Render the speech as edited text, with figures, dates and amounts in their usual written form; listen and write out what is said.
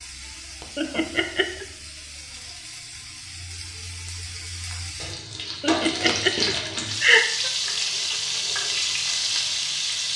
(no speech)